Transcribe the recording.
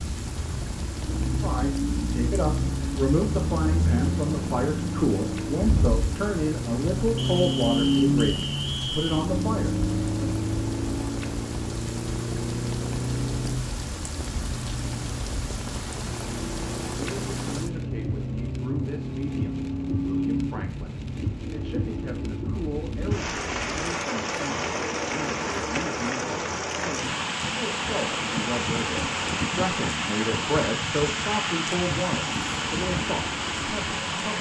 5. Take it up. Remove the frying pan from the fire to cool. When so, turn in a little cold water to the gravy. Put it on the fire. Communicate with me through this medium. William Franklin. It should be kept in a cool, airy Dressing made of bread, so soft in cold water. A little salt.